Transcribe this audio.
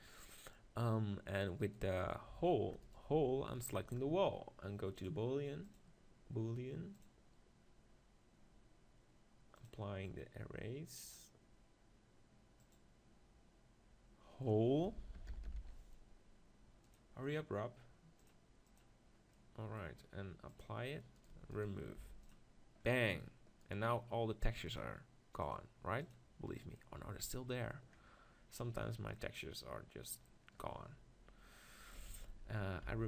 And with the hole, I'm selecting the wall and go to the Boolean, applying the arrays, hole, hurry up, Rob. All right, and apply it, remove, bang, and now all the textures are gone, right? Believe me. Oh no, they're still there. Sometimes my textures are just gone. I